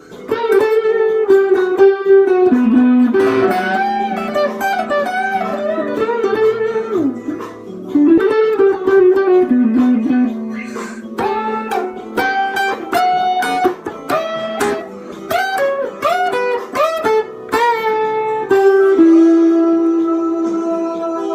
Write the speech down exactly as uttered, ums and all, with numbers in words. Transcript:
(no speech)